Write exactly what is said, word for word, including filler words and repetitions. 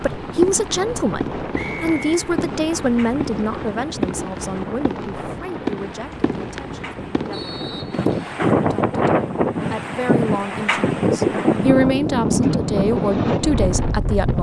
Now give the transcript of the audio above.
But he was a gentleman, and these were the days when men did not revenge themselves on women who frankly rejected the attention they never at very long intervals. He remained absent a day or two days at the utmost.